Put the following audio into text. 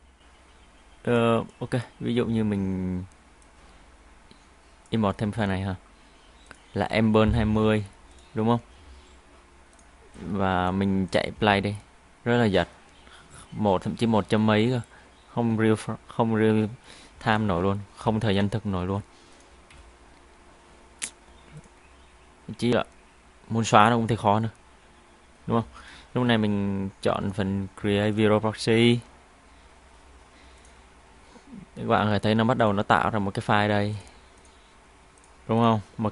Ok, ví dụ như mình import thêm file này ha, là Emburn 20 đúng không? Và mình chạy play đi, rất là giật, thậm chí 1 mấy cơ, không real time nổi luôn, không thời gian thực nổi luôn. Chỉ là muốn xóa nó cũng thấy khó nữa, đúng không? Lúc này mình chọn phần Create Video Proxy. Các bạn có thấy nó bắt đầu nó tạo ra một cái file đây, đúng không? Một